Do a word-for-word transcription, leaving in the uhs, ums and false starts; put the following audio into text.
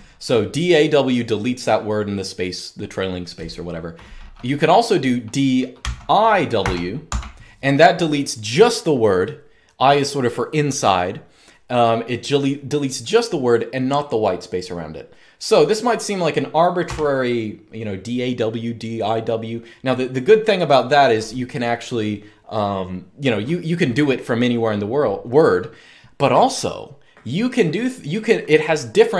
So D A W deletes that word in the space, the trailing space or whatever. You can also do D I W, and that deletes just the word. I is sort of for inside. Um, it deletes just the word and not the white space around it. So this might seem like an arbitrary, you know, D A W, D I W. Now, the, the good thing about that is you can actually, um, you know, you, you can do it from anywhere in the world, word, but also you can do, you can, it has different